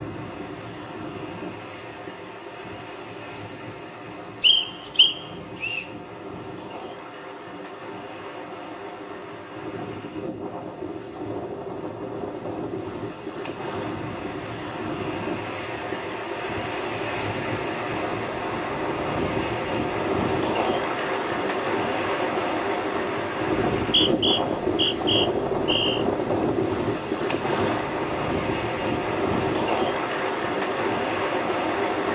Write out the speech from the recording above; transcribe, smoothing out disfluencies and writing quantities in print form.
(no speech)